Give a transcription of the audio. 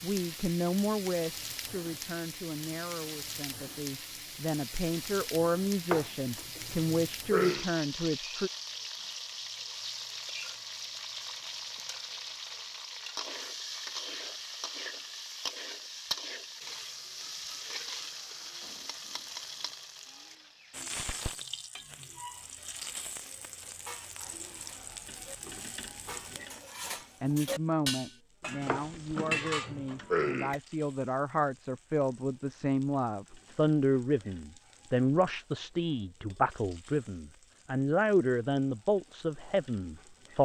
We can no more wish to return to a narrower sympathy than a painter or a musician can wish to return to its And this moment, now, you are with me, and I feel that our hearts are filled with the same love. Thunder riven, then rushed the steed to battle driven, and louder than the bolts of heaven